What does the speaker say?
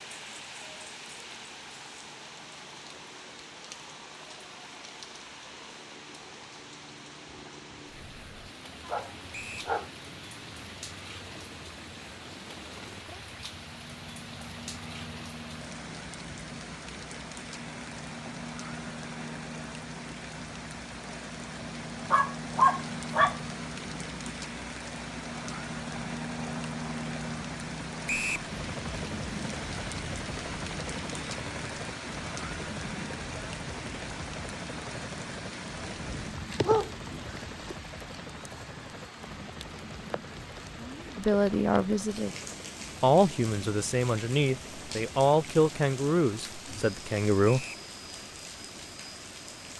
Ability are visited. All humans are the same underneath. They all kill kangaroos, said the kangaroo.